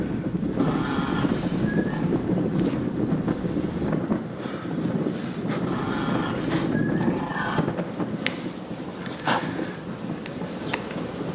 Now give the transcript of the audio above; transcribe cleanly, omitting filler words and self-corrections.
(no speech)